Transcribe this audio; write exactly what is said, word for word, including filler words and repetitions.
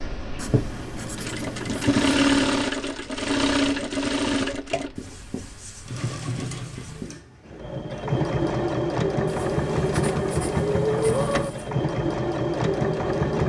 (no speech)